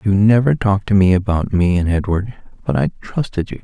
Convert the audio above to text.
You never talked to me about me and Edward, but I trusted you.